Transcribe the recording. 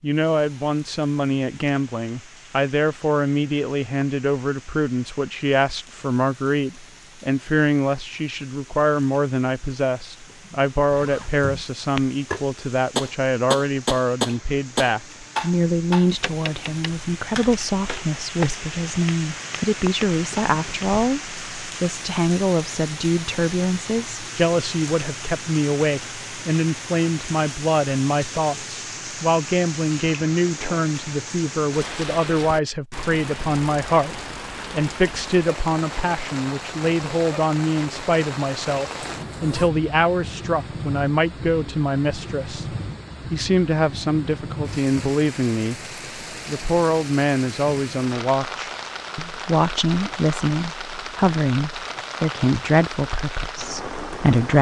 You know I'd won some money at gambling. I therefore immediately handed over to Prudence what she asked for Marguerite, and fearing lest she should require more than I possessed, I borrowed at Paris a sum equal to that which I had already borrowed and paid back. I nearly leaned toward him and with incredible softness whispered his name. Could it be Teresa after all? This tangle of subdued turbulences? Jealousy would have kept me awake and inflamed my blood and my thoughts, while gambling gave a new turn to the fever which would otherwise have preyed upon my heart, and fixed it upon a passion which laid hold on me in spite of myself, until the hour struck when I might go to my mistress. He seemed to have some difficulty in believing me. The poor old man is always on the watch. Watching, listening, hovering, there came dreadful purpose, and a dreadful